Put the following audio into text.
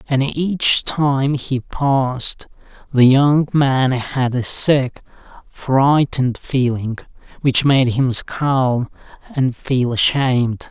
and each time he passed, the young man had a sick, frightened feeling, which made him scowl and feel ashamed.